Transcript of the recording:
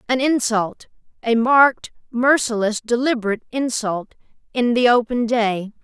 An insult, a marked, merciless, deliberate insult in the open day.